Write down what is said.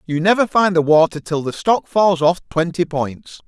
You never find the water till the stock falls off 20 points.